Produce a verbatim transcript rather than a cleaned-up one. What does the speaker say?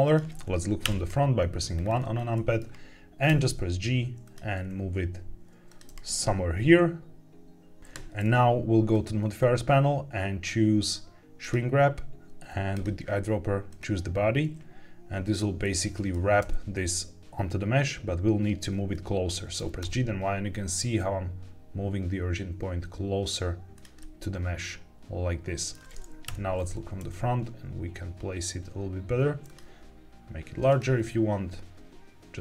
Let's look from the front by pressing one on a numpad and just press G and move it somewhere here. And now we'll go to the modifiers panel and choose shrink wrap, and with the eyedropper choose the body, and this will basically wrap this onto the mesh, but we'll need to move it closer. So press G then Y, and you can see how I'm moving the origin point closer to the mesh like this. Now let's look from the front and we can place it a little bit better. Make it larger if you want.